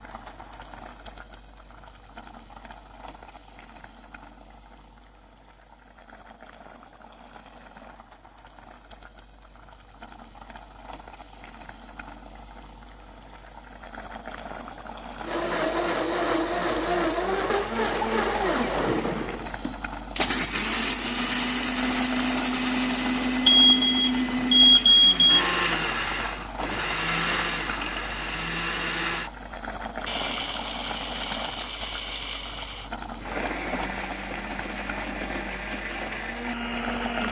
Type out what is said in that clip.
(no speech)